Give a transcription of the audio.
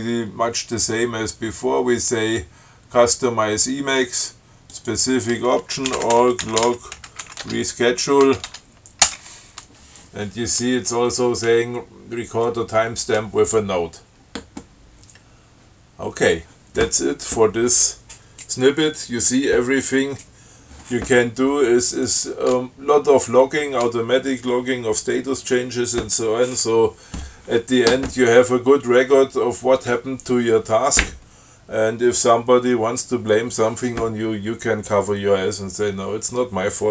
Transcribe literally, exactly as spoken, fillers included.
much the same as before. We say customize Emacs, specific option, all log reschedule, and you see it's also saying record a timestamp with a note. Okay, that's it for this snippet. You see everything you can do is is a lot of logging, automatic logging of status changes and so on. So at the end you have a good record of what happened to your task, and if somebody wants to blame something on you, you can cover your ass and say, no, it's not my fault.